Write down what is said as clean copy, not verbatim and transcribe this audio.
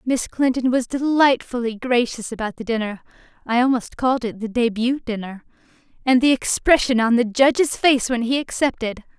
Miss Clinton was delightfully gracious about the dinner. I almost called it the debut dinner. And the expression on the judge's face when he accepted.